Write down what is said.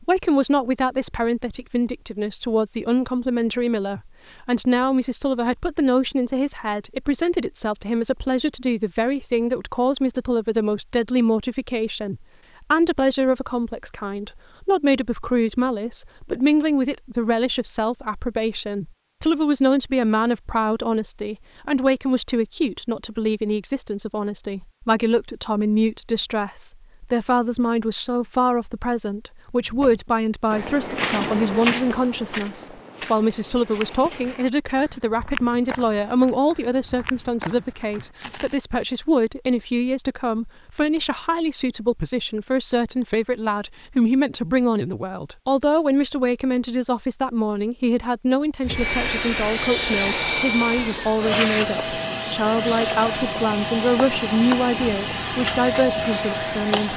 Wakem was not without this parenthetic vindictiveness towards the uncomplimentary Miller; and now Mrs Tulliver had put the notion into his head, it presented itself to him as a pleasure to do the very thing that would cause Mr Tulliver the most deadly mortification, and a pleasure of a complex kind, not made up of crude malice, but mingling with it the relish of self-approbation. Tulliver was known to be a man of proud honesty, and Wakem was too acute not to believe in the existence of honesty. Maggie looked at Tom in mute distress. Their father's mind was so far off the present, which would by and by thrust itself on his wandering consciousness. While Mrs Tulliver was talking, it had occurred to the rapid-minded lawyer, among all the other circumstances of the case, that this purchase would, in a few years to come, furnish a highly suitable position for a certain favourite lad whom he meant to bring on in the world. Although when Mr Wakem entered his office that morning he had had no intention of purchasing Dorlcote Mill, his mind was already made up. Childlike outward glance under a rush of new ideas which diverted him from external